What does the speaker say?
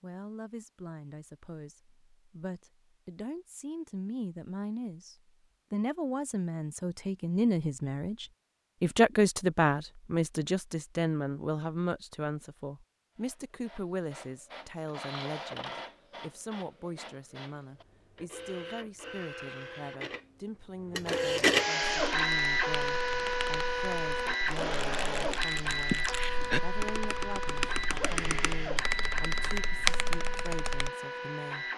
Well, love is blind, I suppose, but it don't seem to me that mine is. There never was a man so taken in at his marriage. If Jack goes to the bad, Mr. Justice Denman will have much to answer for. Mr. Cooper Willis's Tales and Legends, if somewhat boisterous in manner, is still very spirited and clever, dimpling the meadows green and grey, and prayers yellow in a common way, gathering the gladness of the common being, and too persistent fragrance of the May.